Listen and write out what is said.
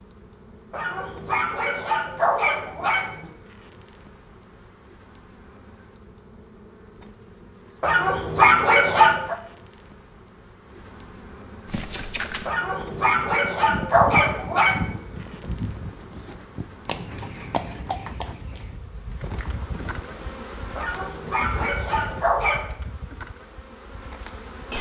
(no speech)